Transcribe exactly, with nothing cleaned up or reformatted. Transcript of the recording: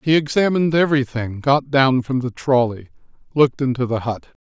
He examined everything got down from the trolley, looked into the hut.